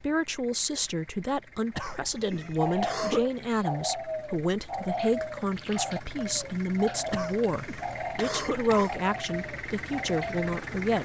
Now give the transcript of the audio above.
spiritual sister to that unprecedented woman, Jane Addams, who went to the Hague Conference for Peace in the midst of war, which heroic action the future will not forget.